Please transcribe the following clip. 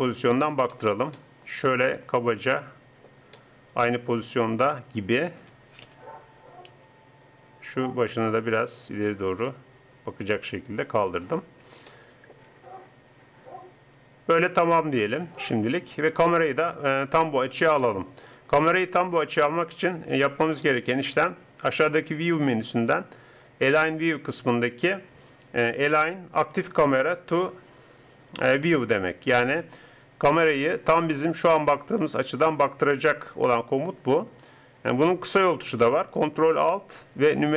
pozisyondan baktıralım. Şöyle kabaca aynı pozisyonda gibi. Şu başını da biraz ileri doğru bakacak şekilde kaldırdım. Böyle tamam diyelim şimdilik ve kamerayı da tam bu açıya alalım. Kamerayı tam bu açıya almak için yapmamız gereken işlem aşağıdaki View menüsünden Align View kısmındaki Align Active Camera to View demek. Yani kamerayı tam bizim şu an baktığımız açıdan baktıracak olan komut bu. Yani bunun kısa yol tuşu da var. Ctrl Alt ve